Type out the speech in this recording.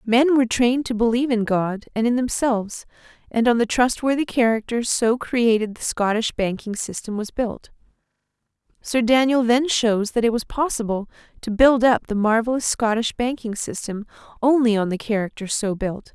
Men were trained to believe in God and in themselves, and on the trustworthy character so created the Scottish banking system was built. Sir Daniel then shows that it was possible to build up the marvelous Scottish banking system only on the character so built.